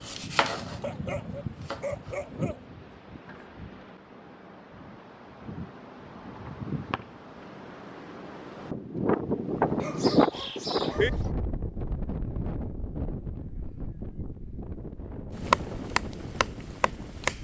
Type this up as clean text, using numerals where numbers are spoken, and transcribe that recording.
(no speech)